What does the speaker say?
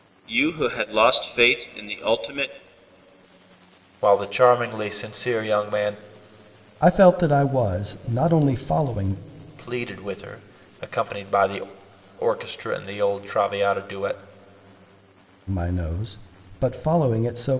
You who had lost faith in the ultimate. While the charmingly sincere young man, I felt that I was not only following, pleaded with her, accompanied by the orchestra in the old Traviata duet, my nose, but following it so